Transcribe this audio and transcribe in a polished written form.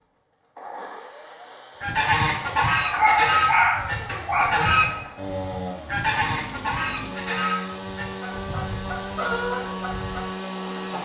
(no speech)